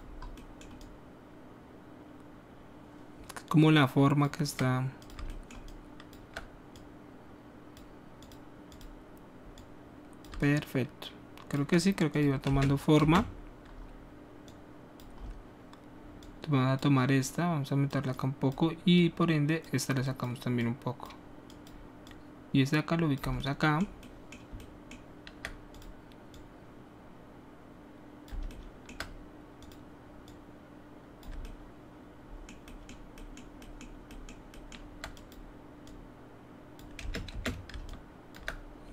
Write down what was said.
Como la forma que está. Perfecto. Creo que sí, creo que iba tomando forma. Vamos a tomar esta, vamos a meterla acá un poco y por ende esta la sacamos también un poco. Y este de acá lo ubicamos acá.